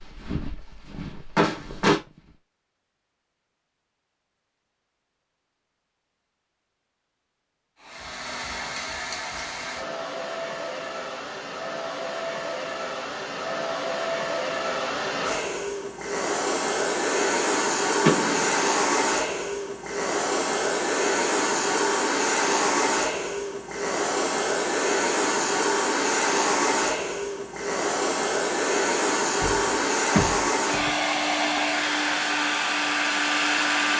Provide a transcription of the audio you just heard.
(no speech)